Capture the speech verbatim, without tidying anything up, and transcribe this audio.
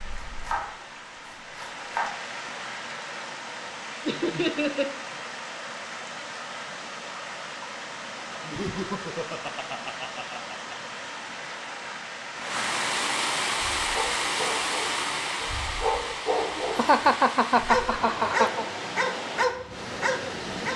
(no speech)